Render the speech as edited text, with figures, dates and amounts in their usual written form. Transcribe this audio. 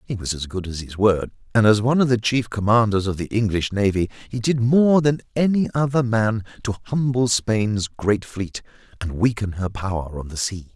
He was as good as his word, and as one of the chief commanders of the English navy, he did more than any other man to humble Spain's great fleet and weaken her power on the sea.